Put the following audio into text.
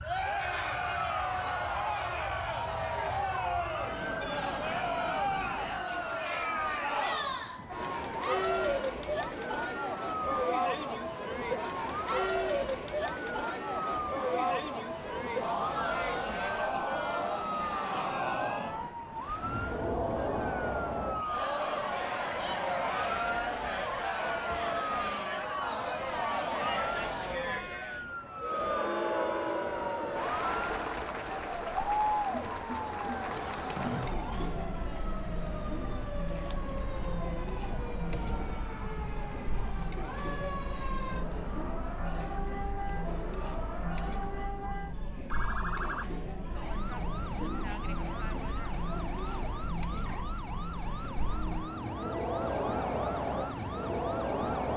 (no speech)